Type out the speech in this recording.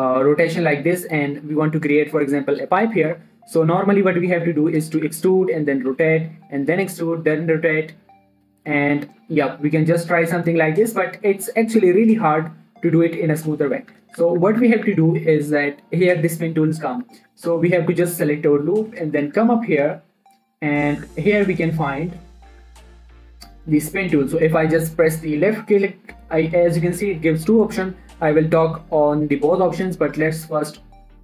rotation like this, and we want to create, for example, a pipe here. So normally what we have to do is to extrude and then rotate and then extrude, then rotate. And yeah, we can just try something like this, but it's actually really hard to do it in a smoother way. So what we have to do is that here the spin tools come. So we have to just select our loop and then come up here, and here we can find the spin tool. So if I just press the left click, as you can see, it gives two options. I will talk on the both options, but let's first